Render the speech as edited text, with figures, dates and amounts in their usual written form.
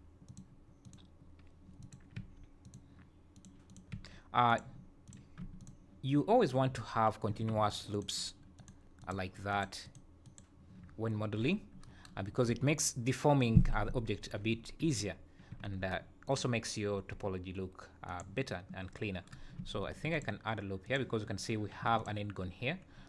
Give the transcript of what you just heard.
You always want to have continuous loops like that when modeling, because it makes deforming the object a bit easier, and also makes your topology look better and cleaner. So I think I can add a loop here, because you can see we have an end-gon here,